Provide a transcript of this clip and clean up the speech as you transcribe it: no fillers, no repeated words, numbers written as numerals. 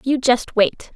You just wait.